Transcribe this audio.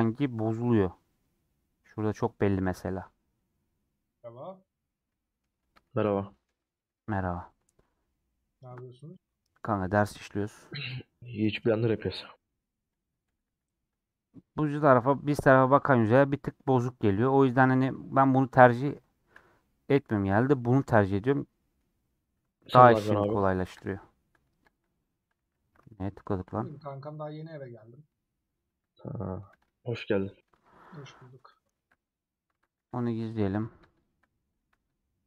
sanki bozuluyor. Şurada çok belli mesela. Merhaba. Merhaba. Merhaba. Ne yapıyorsunuz? Kanka ders işliyoruz. Hiç Blender yapıyoruz. Bu tarafa, biz tarafa bakınca bir tık bozuk geliyor. O yüzden hani ben bunu tercih etmiyorum geldi. Bunu tercih ediyorum. Daha işini kolaylaştırıyor. Ne tıkladık lan? Kankam daha yeni eve geldim. Ha, hoş geldin. Hoş bulduk. Onu gizleyelim.